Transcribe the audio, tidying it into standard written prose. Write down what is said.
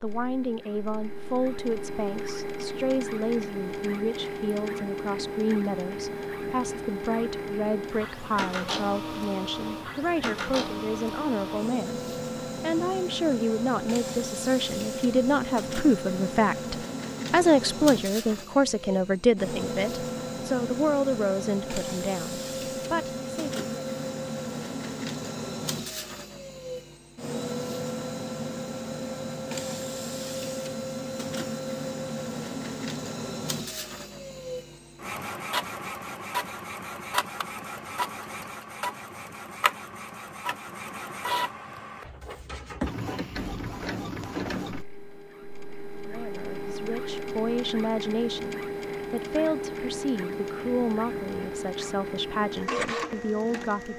The winding Avon, full to its banks, strays lazily through rich fields and across green meadows, past the bright red brick pile of Charlton Mansion. The writer quoted is an honorable man, and I am sure he would not make this assertion if he did not have proof of the fact. As an exploiter, the Corsican overdid the thing a bit, so the world arose and put him down. But boyish imagination that failed to perceive the cruel mockery of such selfish pageantry of the old Gothic